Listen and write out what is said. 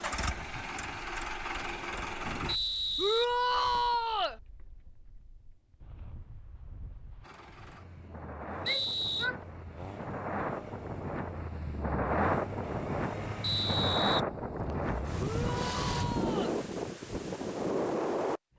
(no speech)